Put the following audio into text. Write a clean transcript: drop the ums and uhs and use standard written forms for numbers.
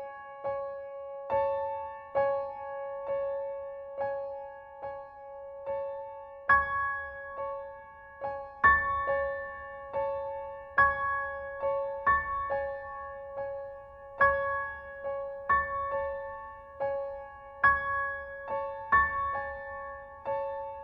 (no speech)